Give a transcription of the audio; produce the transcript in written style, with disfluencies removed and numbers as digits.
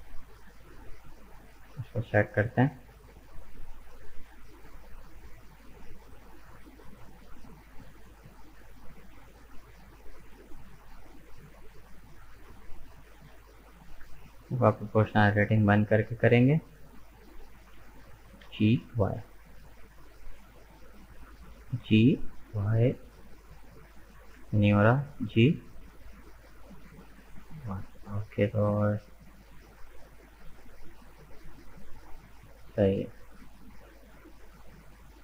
इसको सेट करते हैं। प्रोपोर्शनल रेटिंग बंद करके करेंगे जी वाई नहीं हो रहा जी ओके तो सही है।